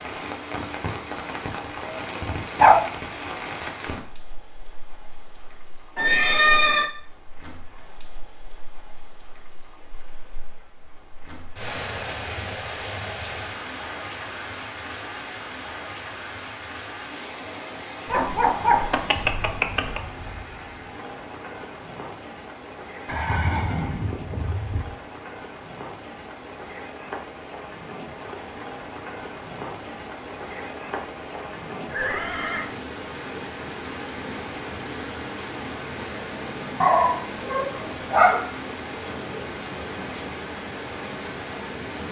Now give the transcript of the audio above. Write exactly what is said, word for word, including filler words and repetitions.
(no speech)